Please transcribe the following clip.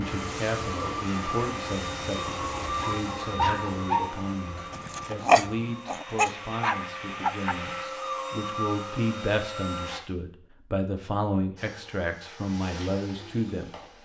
Venture capital, the importance of the subject weighed so heavily upon me as to lead to correspondence with the journals, which will be best understood by the following extracts from my letters to them.